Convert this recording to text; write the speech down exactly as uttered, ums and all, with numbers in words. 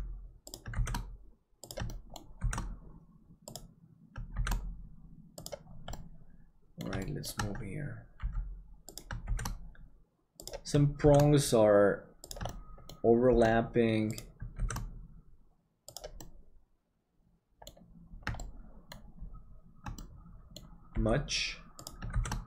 Alright, let's move here. Some prongs are overlapping. Much.